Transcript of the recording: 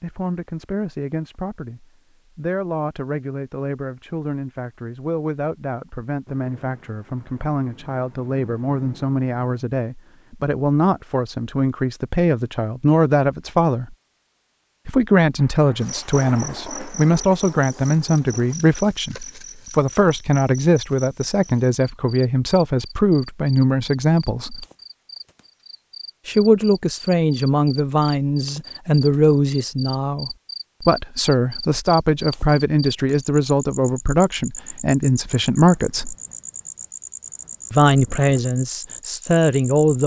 They formed a conspiracy against property. Their law to regulate the labor of children in factories will without doubt prevent the manufacturer from compelling a child to labor more than so many hours a day, but it will not force him to increase the pay of the child, nor that of its father. If we grant intelligence to animals, we must also grant them, in some degree, reflection, for the first cannot exist without the second, as F. Cuvier himself has proved by numerous examples. She would look strange among the vines and the roses now. But, sir, the stoppage of private industry is the result of overproduction and insufficient markets. Divine presence stirring all